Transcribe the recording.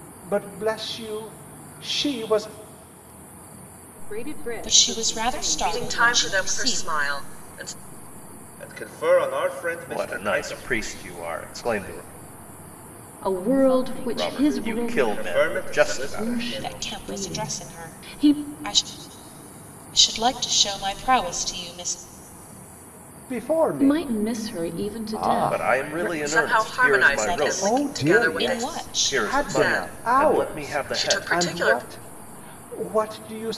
But bless you, she was rather startled. Time for them for a smile. And confer on our friend Mr. What a nice priest you are, exclaimed the a world which Robert, his you killed men just about that Kemp was addressing her. I should like to show my prowess to you, Miss. Before me. Might miss her even to death. But I am really in earnest. Here is my rope. Oh dear. In what? Here is the plan. And let me have the head. What do you